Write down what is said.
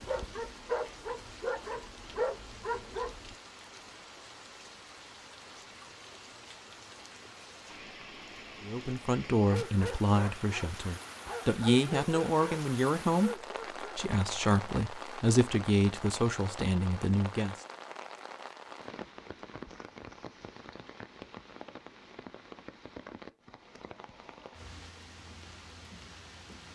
He opened front door and applied for shelter. "Don't ye have no organ when you're at home?" she asked sharply, as if to gauge the social standing of the new guest.